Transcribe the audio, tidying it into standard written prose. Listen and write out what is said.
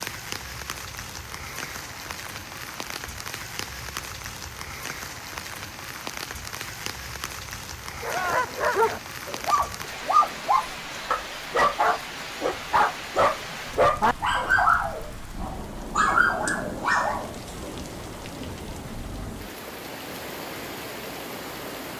(no speech)